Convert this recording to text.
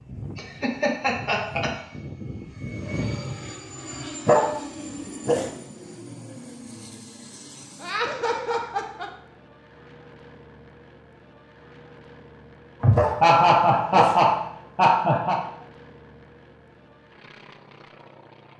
(no speech)